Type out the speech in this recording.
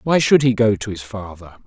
Why should he go to his father?